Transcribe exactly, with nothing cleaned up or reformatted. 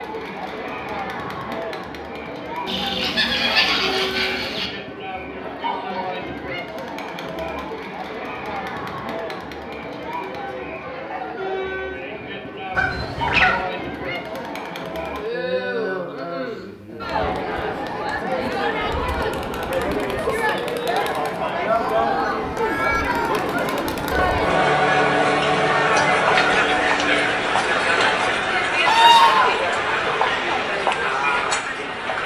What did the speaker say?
(no speech)